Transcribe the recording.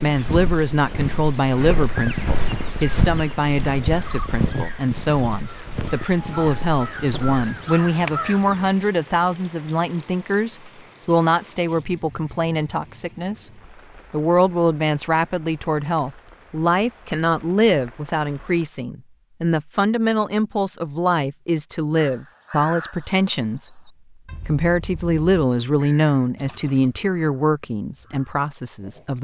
Man's liver is not controlled by a liver principle, his stomach by a digestive principle, and so on. The principle of health is one. When we have a few more hundred of thousands of enlightened thinkers who will not stay where people complain and talk sickness, the world will advance rapidly toward health. Life cannot live without increasing, and the fundamental impulse of life is to live. With all its pretensions, comparatively little is really known as to the interior workings and processes of